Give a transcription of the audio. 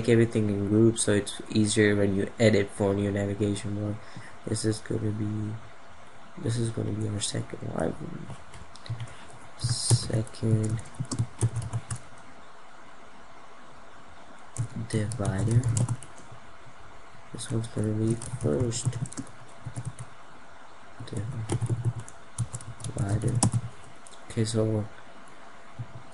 everything in groups, so it's easier when you edit for your navigation bar. This is gonna be our second one. Second divider. This one's gonna be first divider. Okay, so